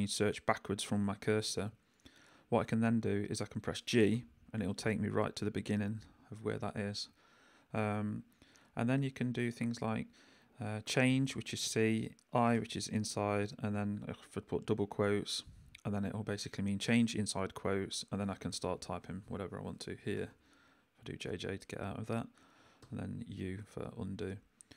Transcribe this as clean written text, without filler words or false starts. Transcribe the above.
search backwards from my cursor, what I can then do is I can press G and it will take me right to the beginning of where that is. And then you can do things like change, which is C, I, which is inside, and then if I put double quotes, and then it will basically mean change inside quotes, and then I can start typing whatever I want to here. If I do JJ to get out of that, and then U for undo.